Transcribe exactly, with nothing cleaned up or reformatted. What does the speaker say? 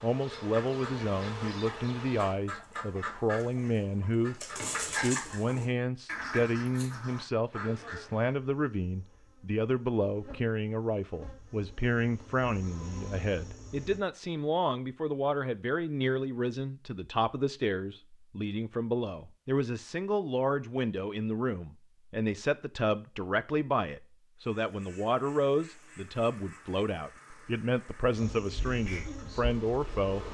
Almost level with his own, he looked into the eyes of a crawling man who, stooped, one hand steadying himself against the slant of the ravine, the other below, carrying a rifle, was peering frowningly ahead. It did not seem long before the water had very nearly risen to the top of the stairs leading from below. There was a single large window in the room, and they set the tub directly by it, so that when the water rose, the tub would float out. It meant the presence of a stranger, friend or foe,